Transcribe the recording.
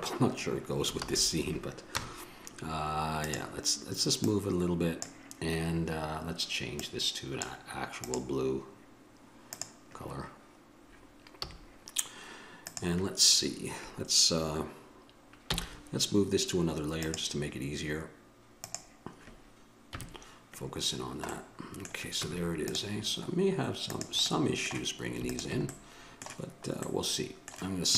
I'm not sure it goes with this scene, but yeah, let's just move it a little bit, and let's change this to an actual blue color. And let's see, let's move this to another layer just to make it easier. Focus in on that. Okay, so there it is. So I may have some issues bringing these in, but we'll see. I'm going to